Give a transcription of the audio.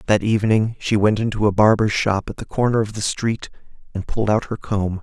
That evening, she went into a barber's shop at the corner of the street and pulled out her comb.